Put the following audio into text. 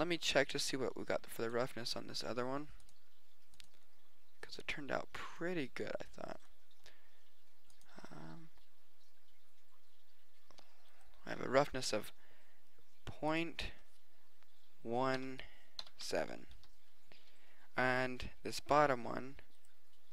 Let me check to see what we got for the roughness on this other one, because it turned out pretty good, I thought. I have a roughness of 0.17, and this bottom one